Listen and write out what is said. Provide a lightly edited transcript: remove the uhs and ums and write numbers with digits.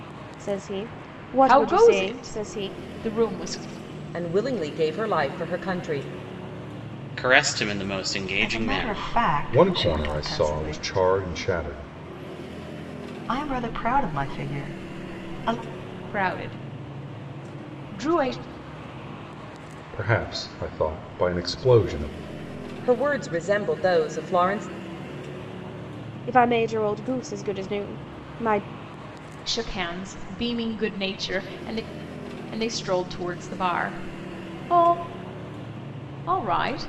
says he. What would you say, says he. The room was... And willingly gave her life for her country. Caressed him in the most engaging manner. One corner I saw was charred and shattered. I am rather proud of my figure. Crowded. Drew a... Perhaps, I thought, by an explosion of... Her words resembled those of Florence. If I made your old goose as good as new, my... Shook hands, beaming good nature, and they strolled towards the bar. Oh, all right.